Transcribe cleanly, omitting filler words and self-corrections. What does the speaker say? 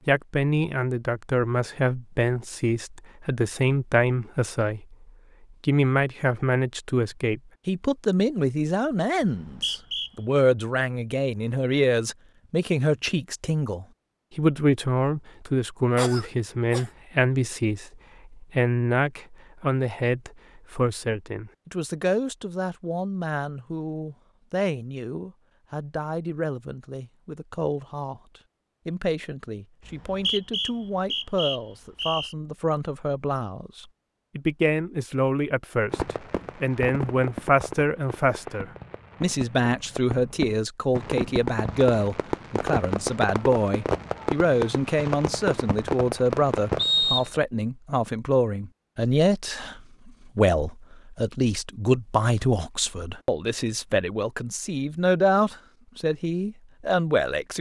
Jack Penny and the doctor must have been seized at the same time as I. Jimmy might have managed to escape. He put them in with his own hands. The words rang again in her ears, making her cheeks tingle. He would return to the schooner with his men and be seized, and knock on the head for certain. It was the ghost of that one man who, they knew, had died irrelevantly with a cold heart. Impatiently, she pointed to 2 white pearls that fastened the front of her blouse. It began slowly at first, and then went faster and faster. Mrs. Batch, through her tears, called Katie a bad girl, and Clarence a bad boy. He rose and came uncertainly towards her brother, half threatening, half imploring. And yet, well, at least goodbye to Oxford. "All this is very well conceived, no doubt," said he, "and well executed.